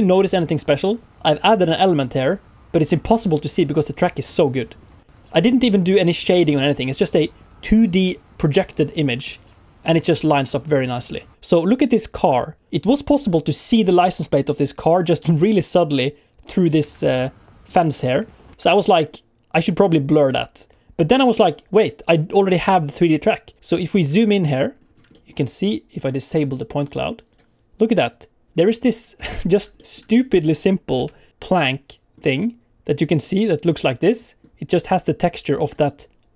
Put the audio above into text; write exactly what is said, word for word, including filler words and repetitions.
Notice anything special? I've added an element here, but it's impossible to see because the track is so good. I didn't even do any shading or anything. It's just a two D projected image, and it just lines up very nicely. So look at this car. It was possible to see the license plate of this car just really subtly through this uh, fence here. So I was like, I should probably blur that. But then I was like, wait, I already have the three D track. So if we zoom in here, you can see if I disable the point cloud, look at that. There is this just stupidly simple plank thing that you can see that looks like this. It just has the texture of that